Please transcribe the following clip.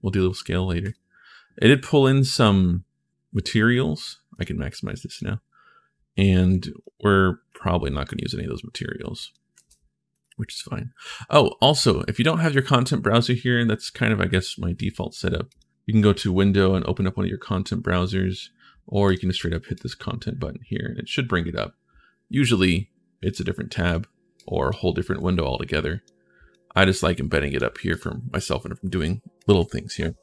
We'll do the scale later. I did pull in some materials. I can maximize this now. And we're probably not going to use any of those materials, which is fine. Oh, also, if you don't have your content browser here, that's kind of, I guess, my default setup. You can go to Window and open up one of your content browsers, or you can just straight up hit this content button here, and it should bring it up. Usually, it's a different tab or a whole different window altogether. I just like embedding it up here for myself and from doing little things here.